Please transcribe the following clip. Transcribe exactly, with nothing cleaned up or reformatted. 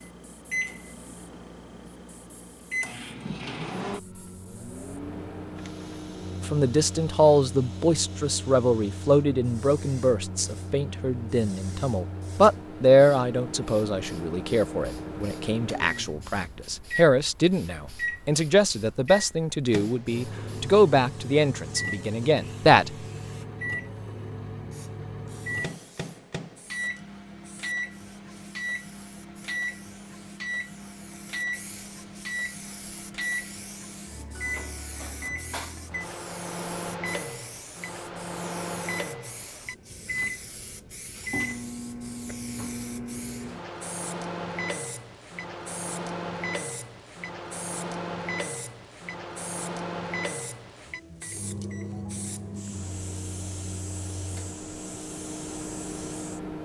From the distant halls, the boisterous revelry floated in broken bursts of faint-heard din and tumult. But there, I don't suppose I should really care for it when it came to actual practice. Harris didn't know, and suggested that the best thing to do would be to go back to the entrance and begin again. That